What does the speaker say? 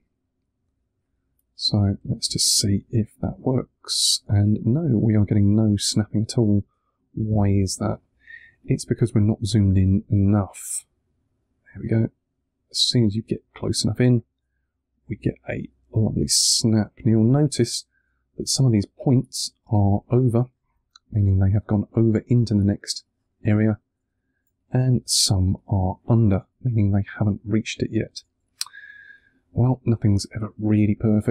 So let's just see if that works. And no, we are getting no snapping at all. Why is that? It's because we're not zoomed in enough. There we go. As soon as you get close enough in, we get a lovely snap. And you'll notice that some of these points are over, meaning they have gone over into the next area, and some are under, meaning they haven't reached it yet. Well, nothing's ever really perfect.